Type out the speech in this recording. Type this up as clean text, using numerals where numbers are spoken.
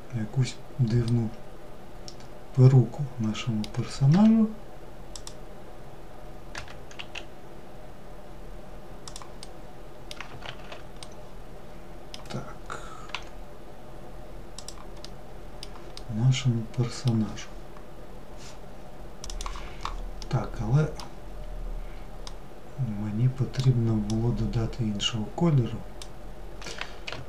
якусь дивну перуку нашому персонажу. Так. Нашому персонажу. Так, але мені потрібно було додати іншого кольору.